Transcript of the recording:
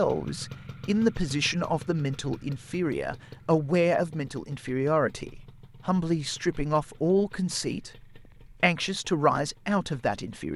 themselves in the position of the mental inferior, aware of mental inferiority, humbly stripping off all conceit, anxious to rise out of that inferiority.